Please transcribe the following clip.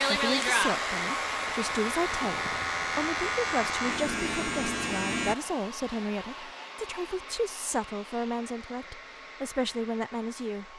Nothing is disrupted. Just do as I tell you. Only bring your gloves to me just before the guests arrive. That is all, said Henrietta. It's a trifle too subtle for a man's intellect, especially when that man is you.